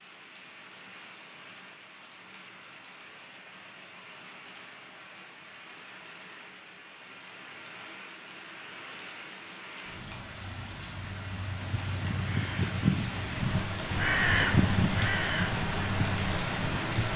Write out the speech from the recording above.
(no speech)